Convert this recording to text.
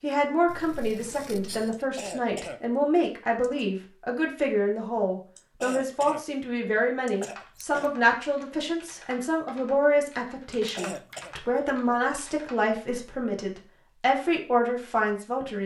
He had more company the second than the first night, and will make, I believe, a good figure in the whole, though his faults seem to be very many, some of natural deficience, and some of laborious affectation. Where the monastic life is permitted, every order finds votaries.